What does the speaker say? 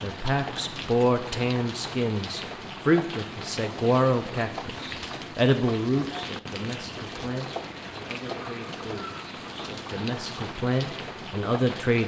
Their packs bore tanned skins, fruit of the saguaro cactus, edible roots of the mescal plant, and other trade